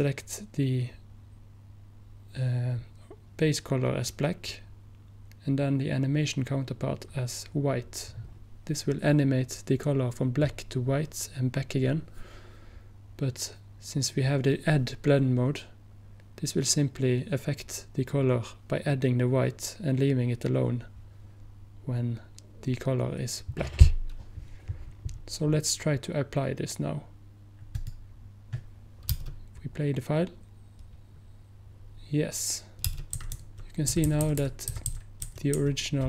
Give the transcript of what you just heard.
select the base color as black and then the animation counterpart as white. This will animate the color from black to white and back again, but since we have the add blend mode, this will simply affect the color by adding the white and leaving it alone when the color is black. So let's try to apply this now. If we play the file, yes, you can see now that the original